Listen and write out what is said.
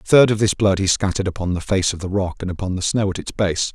1/3 of this blood he scattered upon the face of the rock and upon the snow at its base.